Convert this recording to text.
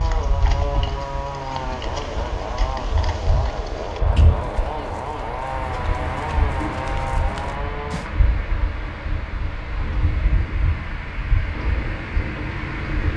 (no speech)